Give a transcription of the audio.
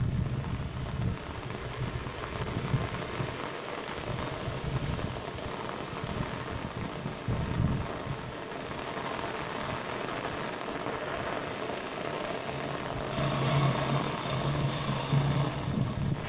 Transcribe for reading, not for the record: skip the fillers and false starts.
(no speech)